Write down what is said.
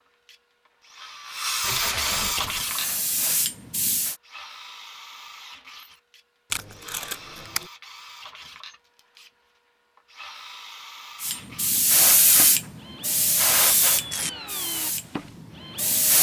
(no speech)